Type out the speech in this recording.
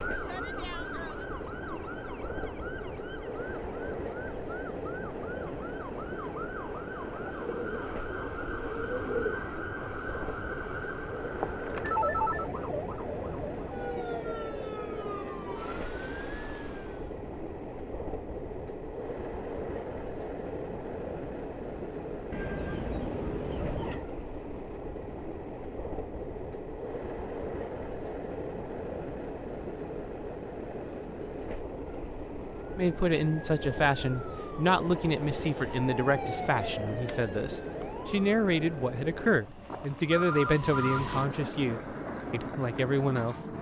May put it in such a fashion, not looking at Miss Seyfert in the directest fashion when he said this. She narrated what had occurred, and together they bent over the unconscious youth, like everyone else.